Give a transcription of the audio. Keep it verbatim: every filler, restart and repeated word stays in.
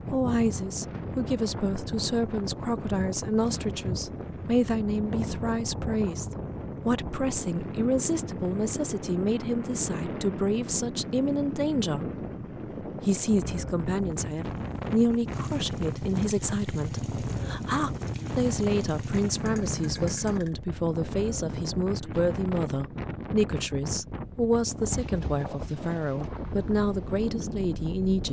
O Isis, who givest birth to serpents, crocodiles, and ostriches, may thy name be thrice praised. What pressing, irresistible necessity made him decide to brave such imminent danger? He seized his companion's head, nearly crushing it in his excitement. Ah! Days later, Prince Ramesses was summoned before the face of his most worthy mother, Nikotris, who was the second wife of the pharaoh, but now the greatest lady in Egypt.